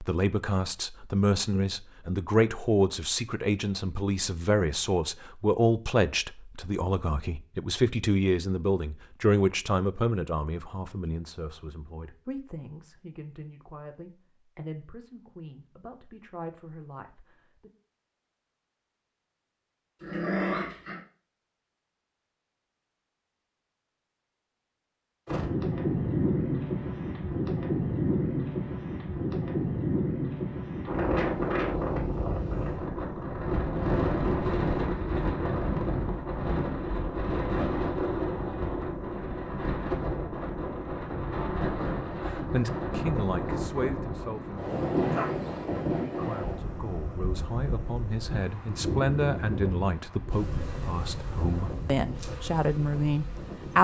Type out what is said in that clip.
The labor castes, the mercenaries, and the great hordes of secret agents and police of various sorts were all pledged to the oligarchy. It was 52 years in the building, during which time a permanent army of 500,000 serfs was employed. "Three things," he continued quietly. "An imprisoned queen about to be tried for her life. And king-like swathed himself in crowns of gold rose high upon his head. In splendor and in light the Pope passed home." "Man," shouted Merlin.